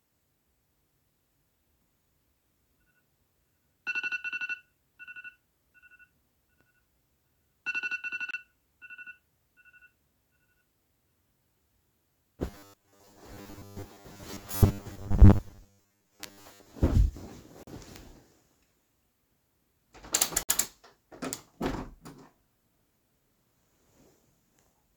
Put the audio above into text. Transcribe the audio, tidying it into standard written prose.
(no speech)